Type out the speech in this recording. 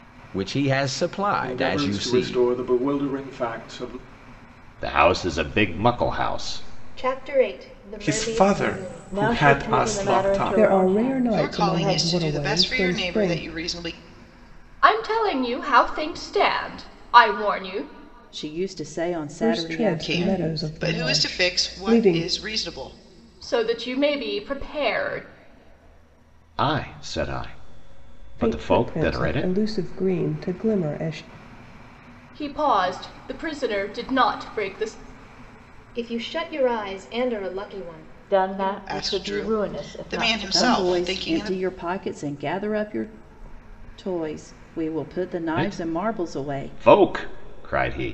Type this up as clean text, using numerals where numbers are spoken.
which he has supplied, as you see. Restore the bewildering facts of... The house is a big muckle house. Chapter 8. His father, who had us locked up. There are rare nights when calling is to do the best for your neighbor that you reasonably... I'm telling you how things stand. I warn you. She used to say on Saturday afternoons. But who is to fix what is reasonable? So that you may be prepared. Aye, said I. But the folk that are in it? Elusive green to glimmer as she... He paused. The prisoner did not break this. If you shut your eyes and are a lucky one. Done that, it would be ruinous. If the man himself, thinking empty your pockets and gather up your toys. We will put the knives and marbles away. Folk, cried he.